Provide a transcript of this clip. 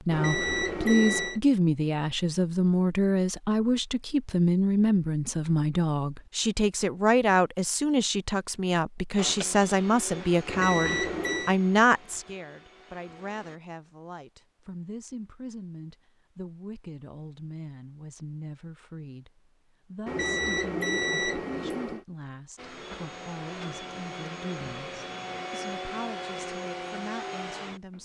Now, please give me the ashes of the mortar, as I wish to keep them in remembrance of my dog. She takes it right out as soon as she tucks me up because she says I mustn't be a coward. I'm not scared, but I'd rather have the light. From this imprisonment, the wicked old man was never freed. Thus did he meet punishment at last for all his evil doings. It's an apology to make for not answering them